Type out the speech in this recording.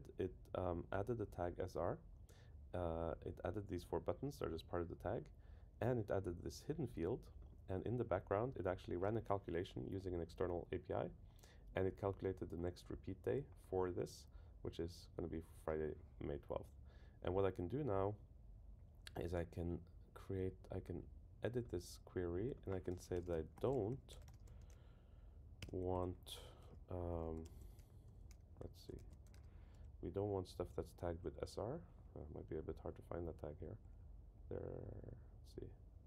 it added the tag SR, it added these 4 buttons that are just part of the tag, and it added this hidden field, and in the background it actually ran a calculation using an external API, and it calculated the next repeat day for this, which is going to be Friday, May 12th. And what I can do now is I can edit this query, and I can say that I don't want, let's see, we don't want stuff that's tagged with SR. Might be a bit hard to find that tag here. Let's see.